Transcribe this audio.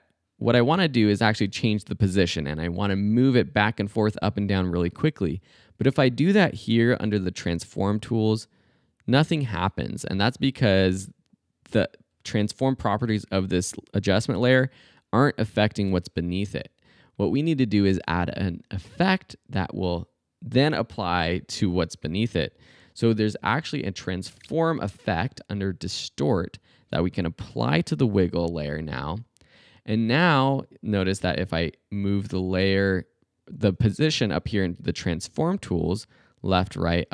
what I want to do is actually change the position, and I want to move it back and forth, up and down really quickly. But if I do that here under the transform tools, nothing happens. And that's because the transform properties of this adjustment layer aren't affecting what's beneath it. What we need to do is add an effect that will then apply to what's beneath it. So there's actually a transform effect under distort that we can apply to the wiggle layer now. And now notice that if I move the layer, the position up here into the transform tools, left, right,